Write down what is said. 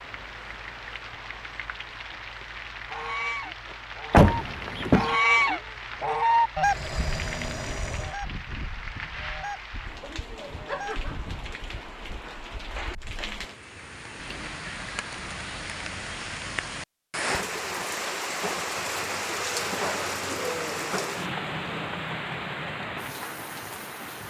(no speech)